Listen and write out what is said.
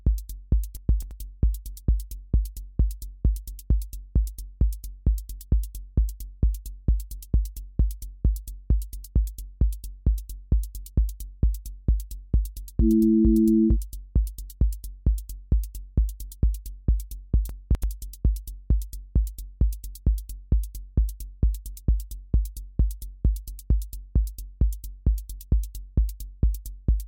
(no speech)